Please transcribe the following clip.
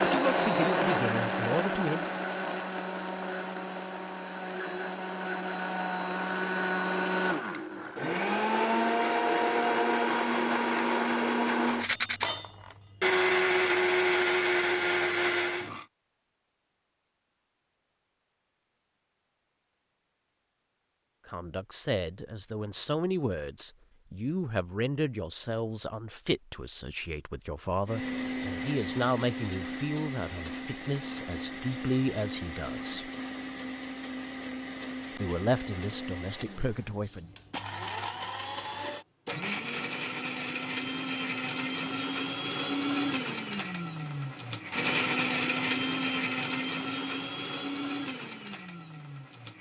You must begin at the beginning in order to win. Conduct said, as though in so many words, you have rendered yourselves unfit to associate with your father, and he is now making you feel that unfitness as deeply as he does. We were left in this domestic purgatory for...